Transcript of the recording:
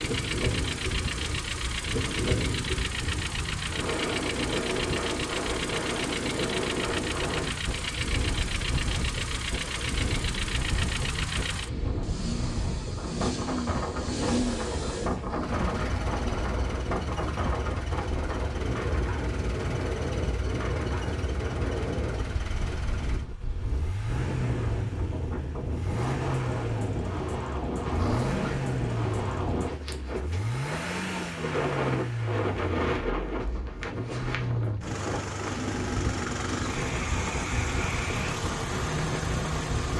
(no speech)